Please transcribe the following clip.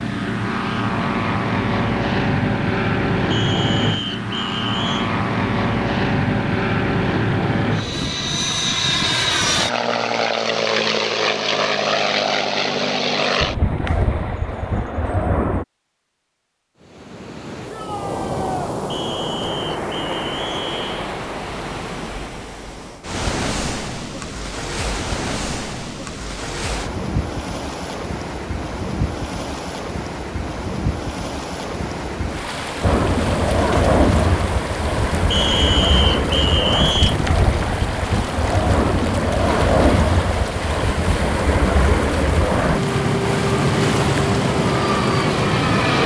(no speech)